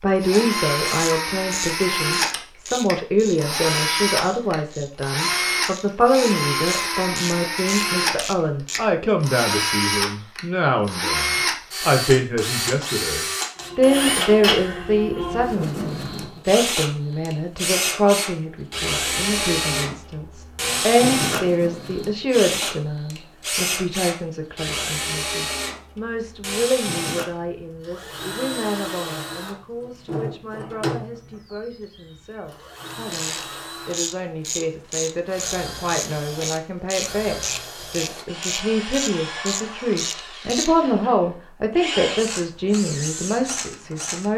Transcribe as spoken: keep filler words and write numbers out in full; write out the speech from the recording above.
By doing so, I obtained possession, somewhat earlier than I should otherwise have done, of the following letter from my friend Mister Owen. I come down to see him now and then. I've been here since yesterday. Then there is the sudden, that being the manner to which Crosby had recourse in the present instance. And there is the assured demand, which betokens a close intimacy. Most willingly would I enlist every man of honour in the cause to which my brother has devoted himself. However, it is only fair to say that I don't quite know when I can pay it back. This is to be piteous with the truth, and upon the whole, I think that this is generally the most successful mode